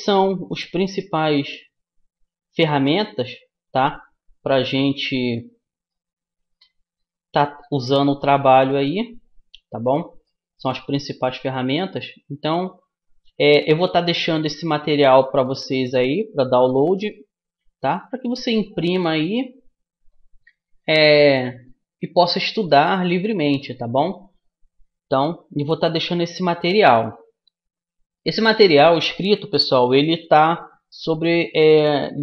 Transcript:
São os principais ferramentas, tá? Para a gente tá usando o trabalho aí, tá bom? São as principais ferramentas. Então, eu vou estar deixando esse material para vocês aí, para download, tá? Para que você imprima aí e possa estudar livremente, tá bom? Então, eu vou estar deixando esse material. Esse material escrito, pessoal, ele está sobre